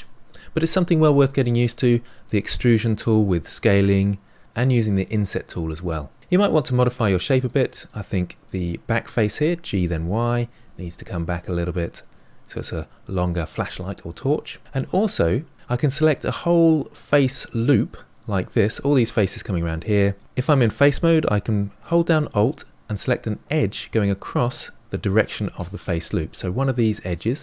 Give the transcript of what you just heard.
But it's something well worth getting used to, the extrusion tool with scaling and using the inset tool as well. You might want to modify your shape a bit. I think the back face here, G then Y, needs to come back a little bit so it's a longer flashlight or torch. And also I can select a whole face loop like this, all these faces coming around here. If I'm in face mode, I can hold down Alt and select an edge going across the direction of the face loop. So one of these edges